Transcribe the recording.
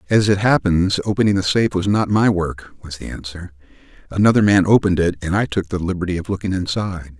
"As it happens, opening the safe was not my work," was the answer. "Another man opened it, and I took the liberty of looking inside."